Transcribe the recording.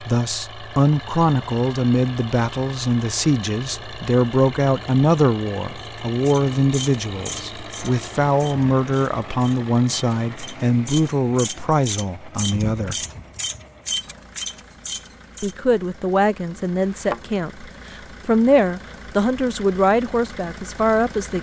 Thus, unchronicled amid the battles and the sieges, there broke out another war, a war of individuals, with foul murder upon the one side and brutal reprisal on the other. We could with the wagons and then set camp. From there, the hunters would ride horseback as far up as they